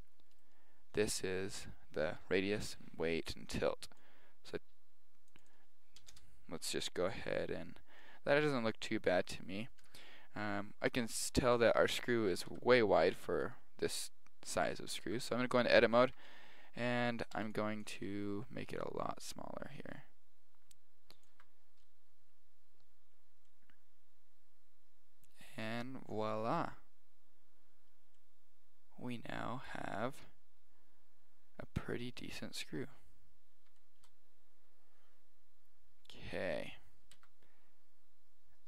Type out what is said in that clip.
This is the radius, and weight, and tilt. So let's just go ahead, and that doesn't look too bad to me. I can tell that our screw is way wide for this size of screw, so I'm going to go into edit mode, and I'm going to make it a lot smaller here. And voila, we now have a pretty decent screw. Okay.